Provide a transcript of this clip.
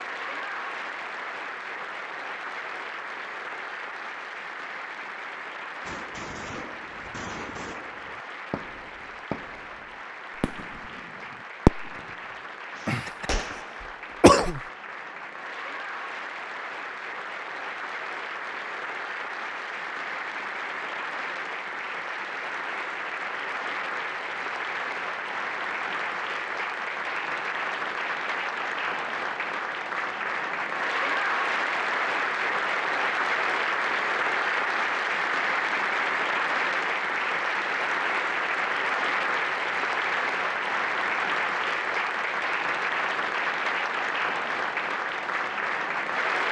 (no speech)